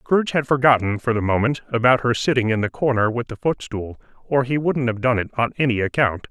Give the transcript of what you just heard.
Scrooge had forgotten, for the moment, about her sitting in the corner with the footstool, or he wouldn't have done it on any account.